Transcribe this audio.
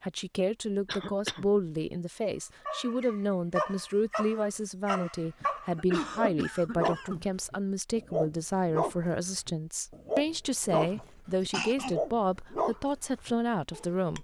Had she cared to look the cause boldly in the face, she would have known that Miss Ruth Levice's vanity had been highly fed by Dr. Kemp's unmistakable desire for her assistance. Strange to say, though she gazed at Bob, her thoughts had flown out of the room.